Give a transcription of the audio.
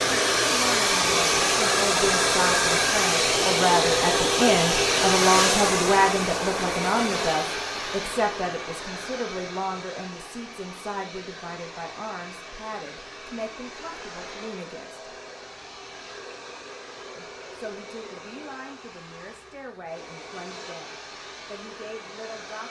Or rather, at the end of a long covered wagon that looked like an omnibus, except that it was considerably longer and the seats inside were divided by arms padded to make them comfortable to lean against. So he took a beeline to the nearest stairway and plunged in. But he gave little Doc